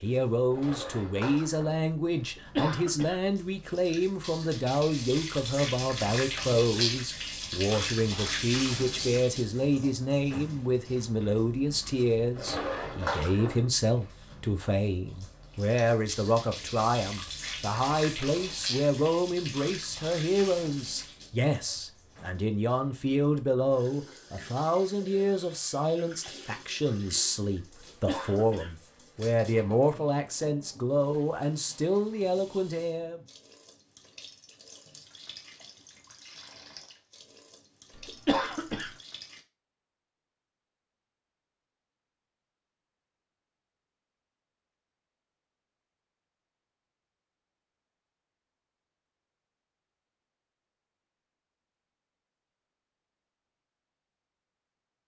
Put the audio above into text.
He arose to raise a language, and his land reclaim from the dull yoke of her barbaric foes, watering the tree which bears his lady's name with his melodious tears. He gave himself to fame. Where is the Rock of Triumph, the high place where Rome embraced her heroes? Yes, and in yon field below 1,000 years of silenced factions sleep. The Forum, where the immortal accents glow and still the eloquent air.